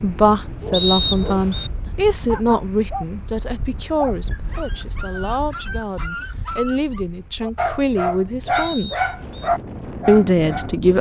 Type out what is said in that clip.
Bah, said La Fontaine, is it not written that Epicurus purchased a large garden and lived in it tranquilly with his friends? And dared to give